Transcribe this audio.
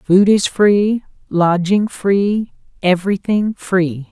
Food is free, lodging free, everything free.